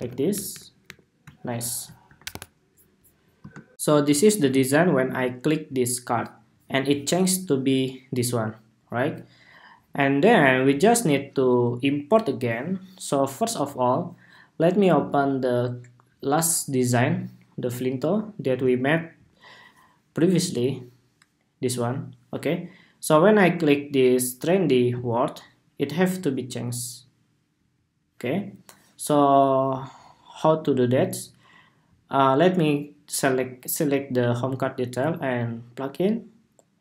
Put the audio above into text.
like this. Nice. So this is the design when I click this card, and it changed to be this one, right? And then we just need to import again. So first of all, let me open the last design, the Flinto that we made previously, this one. Okay, so when I click this trendy word, it have to be changed. Okay, so how to do that? Let me select the home card detail and plug in.